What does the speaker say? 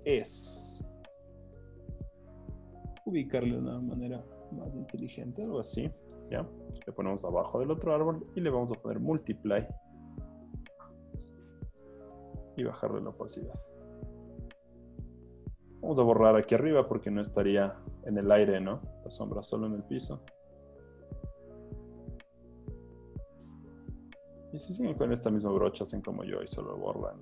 es ubicarle de una manera más inteligente, algo así, ¿ya? Le ponemos abajo del otro árbol y le vamos a poner multiply y bajarle la opacidad. Vamos a borrar aquí arriba porque no estaría en el aire, ¿no? La sombra solo en el piso. Y si siguen con esta misma brocha, hacen como yo y solo borran